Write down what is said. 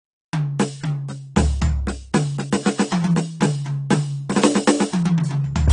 (no speech)